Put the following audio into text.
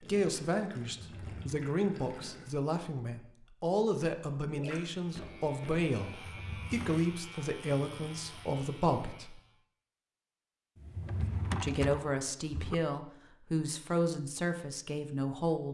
Chaos vanquished, the Greenpox, the Laughing Man, all the abominations of Baal, eclipsed the eloquence of the pulpit. To get over a steep hill whose frozen surface gave no hold,